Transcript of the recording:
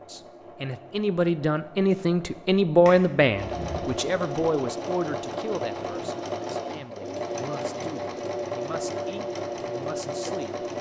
And if anybody done anything to any boy in the band, whichever boy was ordered to kill that person, his family must do it. He mustn't eat, he mustn't sleep,